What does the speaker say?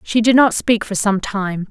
She did not speak for some time.